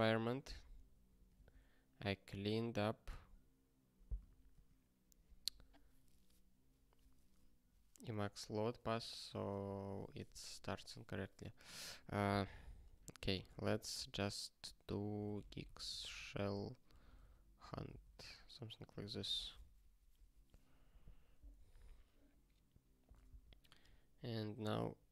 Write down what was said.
environment. I cleaned up Emacs load pass, so it starts incorrectly. Okay, let's just do gigs shell hunt, something like this. And now